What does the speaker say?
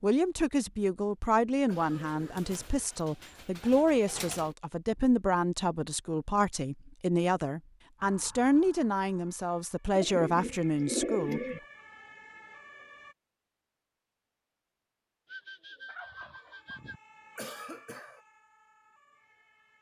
William took his bugle proudly in one hand and his pistol, the glorious result of a dip in the bran tub at a school party, in the other, and sternly denying themselves the pleasure of afternoon school,